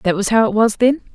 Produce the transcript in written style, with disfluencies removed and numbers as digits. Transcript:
That was how it was then?